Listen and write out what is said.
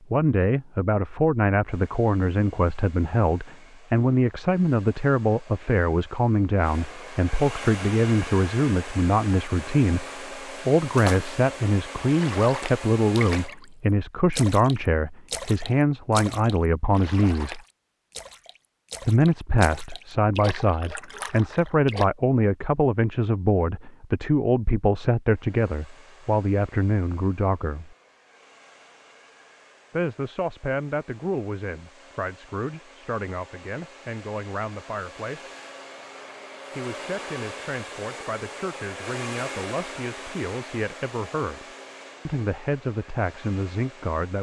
One day, about a fortnight after the coroner's inquest had been held, and when the excitement of the terrible affair was calming down, and Polk Street beginning to resume its monotonous routine, old Grannis sat in his clean, well-kept little room, in his cushioned armchair, his hands lying idly upon his knees. The minutes passed, side by side, and separated by only a couple of inches of board, the two old people sat there together, while the afternoon grew darker. "There's the saucepan that the gruel was in," cried Scrooge, starting off again, and going round the fireplace. He was checked in his transports by the churches ringing out the lustiest peals he had ever heard, counting the heads of the tacks in the zinc guard that